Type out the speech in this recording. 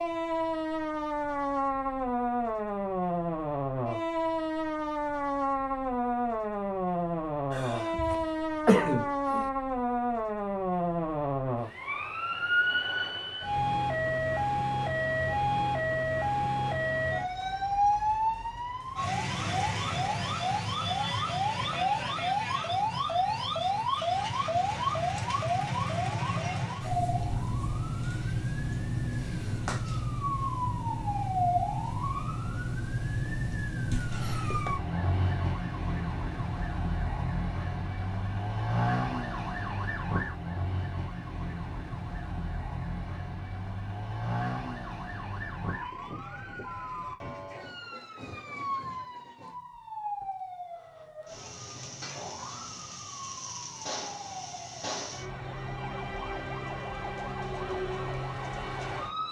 (no speech)